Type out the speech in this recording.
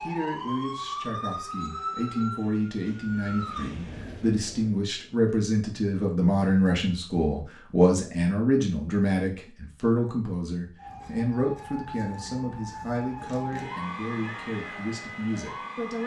Peter Ilyich Tchaikovsky, 1840 to 1893, the distinguished representative of the modern Russian school, was an original, dramatic, and fertile composer, and wrote for the piano some of his highly colored and very characteristic music.